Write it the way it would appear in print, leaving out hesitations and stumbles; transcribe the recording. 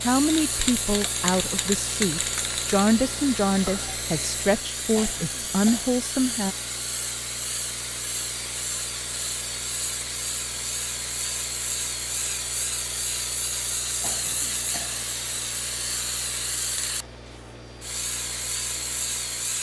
How many people out of the sea Jarndyce and Jarndyce has stretched forth its unwholesome hand.